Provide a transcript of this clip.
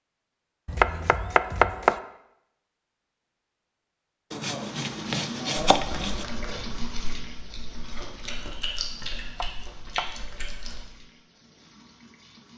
(no speech)